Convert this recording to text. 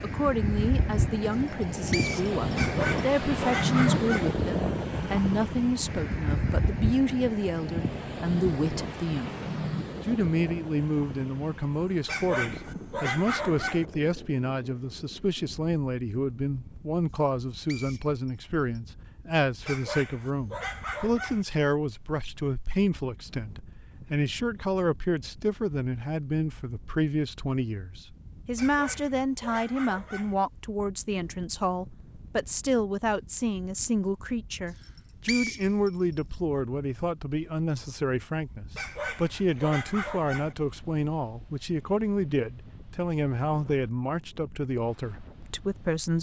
Accordingly, as the young princesses grew up, their perfections grew with them, and nothing was spoken of but the beauty of the elder and the wit of the younger. Jude immediately moved into more commodious quarters, as much to escape the espionage of the suspicious landlady who had been one cause of Sue's unpleasant experience, as for the sake of room. Tillotsen's hair was brushed to a painful extent, and his shirt collar appeared stiffer than it had been for the previous 20 years. His master then tied him up and walked towards the entrance hall, but still without seeing a single creature. Jude inwardly deplored what he thought to be unnecessary frankness, but she had gone too far not to explain all, which she accordingly did, telling him how they had marched up to the altar with persons